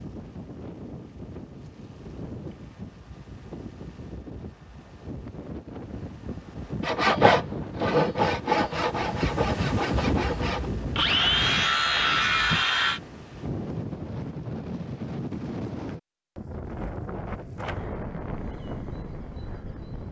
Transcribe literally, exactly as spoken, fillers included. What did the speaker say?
(no speech)